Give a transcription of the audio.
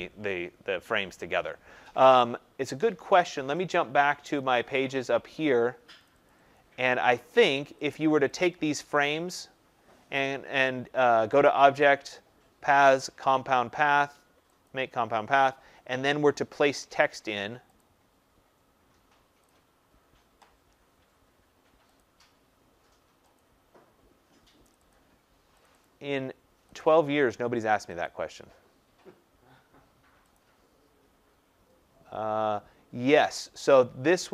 the frames together? It's a good question. Let me jump back to my pages up here. And I think if you were to take these frames and go to Object, Paths, Compound Path, make compound path, and then were to place text in, in 12 years, nobody's asked me that question. Yes, so this